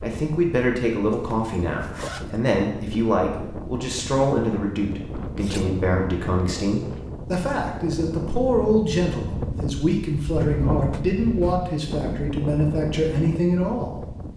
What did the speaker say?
I think we'd better take a little coffee now, and then, if you like, we'll just stroll into the Redoute, continued Baron de Koningstein. The fact is that the poor old gentleman, with his weak and fluttering heart, didn't want his factory to manufacture anything at all.